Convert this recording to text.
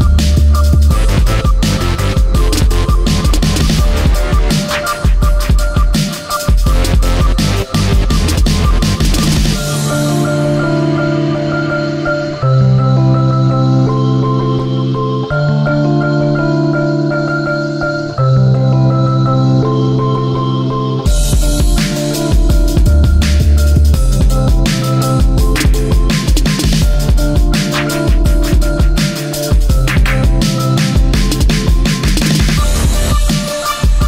(no speech)